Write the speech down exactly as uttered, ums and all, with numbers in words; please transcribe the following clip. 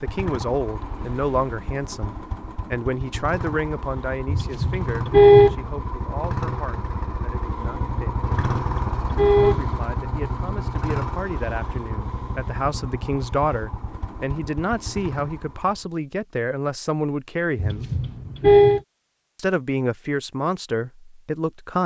The king was old and no longer handsome, and when he tried the ring upon Dionysia's finger, she hoped with all her heart that it would not fit. The king replied that he had promised to be at a party that afternoon at the house of the king's daughter, and he did not see how he could possibly get there unless someone would carry him. Instead of being a fierce monster, it looked kind.